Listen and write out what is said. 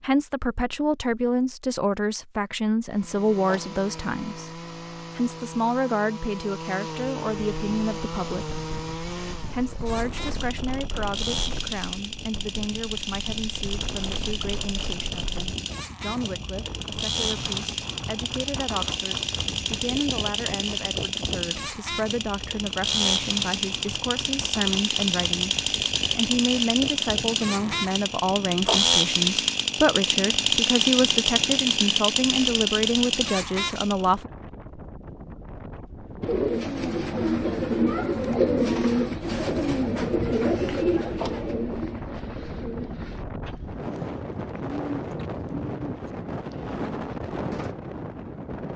hence the perpetual turbulence, disorders, factions, and civil wars of those times. Hence the small regard paid to a character or the opinion of the public. Hence the large discretionary prerogatives of the crown, and the danger which might have ensued from the too great imitation of him. John Wycliffe, a secular priest, educated at Oxford, began in the latter end of Edward III to spread the doctrine of Reformation by his discourses, sermons, and writings, and he made many disciples among men of all ranks and stations. But Richard, because he was detected in consulting and deliberating with the judges on the lawful